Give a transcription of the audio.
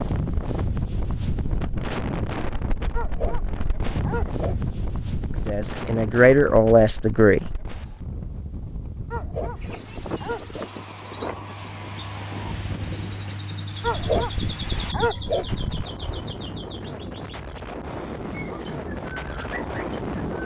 Success in a greater or less degree.